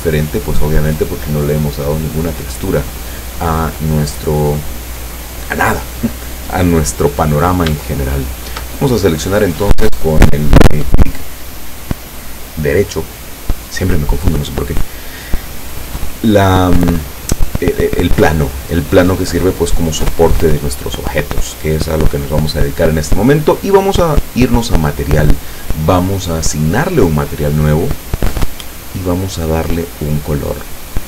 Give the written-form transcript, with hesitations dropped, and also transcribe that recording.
diferente, pues obviamente porque no le hemos dado ninguna textura a nuestro panorama en general. Vamos a seleccionar entonces con el clic derecho, siempre me confundo, no sé por qué, el plano que sirve pues como soporte de nuestros objetos, que es a lo que nos vamos a dedicar en este momento. Y vamos a irnos a material, vamos a asignarle un material nuevo y vamos a darle un color.